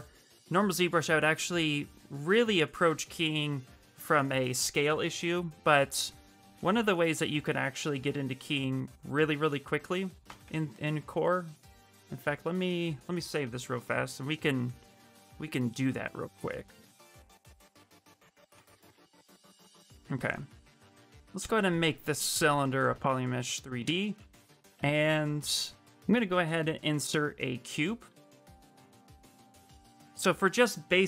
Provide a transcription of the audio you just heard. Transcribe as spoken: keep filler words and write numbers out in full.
Normal ZBrush, I would actually really approach keying from a scale issue, but one of the ways that you can actually get into keying really, really quickly in, in Core, in fact, let me let me save this real fast, and we can we can do that real quick. Okay, let's go ahead and make this cylinder a Polymesh three D, and I'm going to go ahead and insert a cube. So for just basic